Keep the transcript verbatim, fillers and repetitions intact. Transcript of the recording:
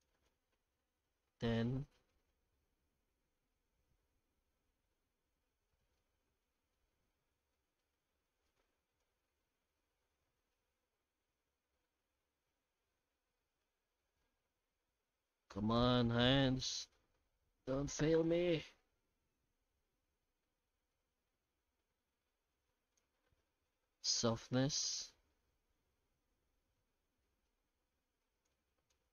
Then come on, hands, don't fail me. Softness.